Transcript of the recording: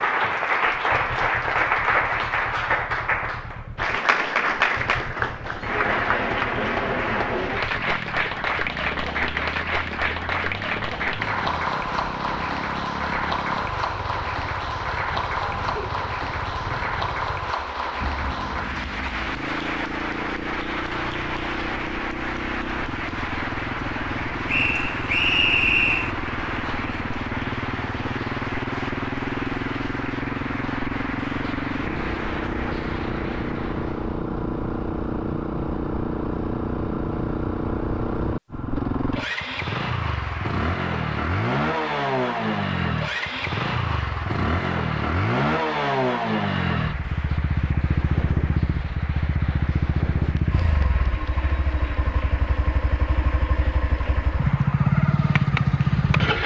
(no speech)